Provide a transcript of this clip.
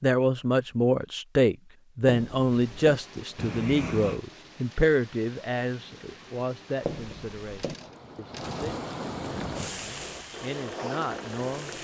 There was much more at stake than only justice to the Negroes, imperative as was that consideration. It is not, nor